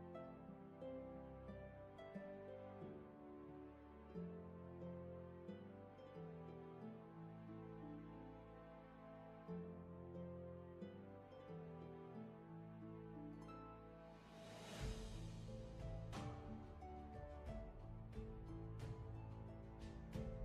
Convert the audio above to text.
(no speech)